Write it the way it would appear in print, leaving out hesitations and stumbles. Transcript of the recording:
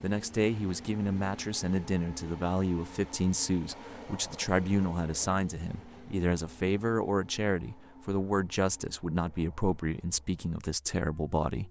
The next day he was given a mattress and a dinner to the value of 15 sous, which the tribunal had assigned to him, either as a favor or a charity, for the word justice would not be appropriate in speaking of this terrible body.